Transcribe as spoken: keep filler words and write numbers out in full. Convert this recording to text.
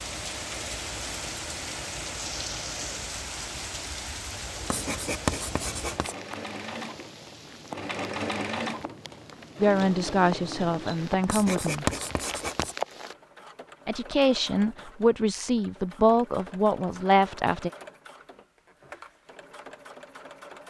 Go and disguise yourself and then come with me. Education would receive the bulk of what was left after